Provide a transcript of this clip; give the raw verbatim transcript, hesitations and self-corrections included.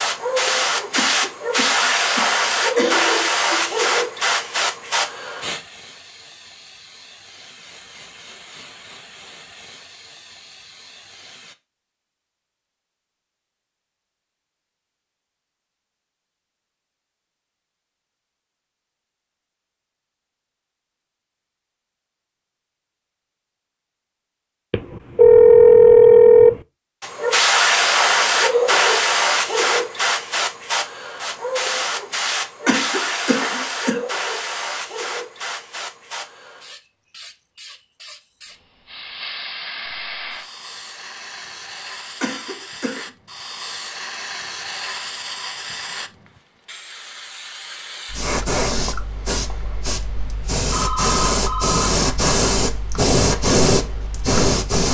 (no speech)